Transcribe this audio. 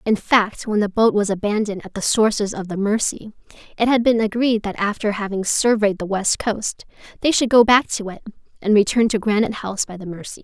In fact, when the boat was abandoned at the sources of the Mersey, it had been agreed that after having surveyed the west coast, they should go back to it and return to Granite House by the Mersey.